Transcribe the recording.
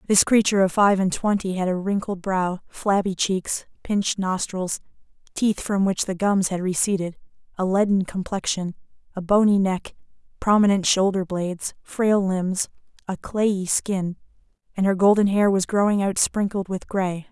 This creature of 25 had a wrinkled brow, flabby cheeks, pinched nostrils, teeth from which the gums had receded, a leaden complexion, a bony neck, prominent shoulder blades, frail limbs, a clayey skin, and her golden hair was growing out sprinkled with gray.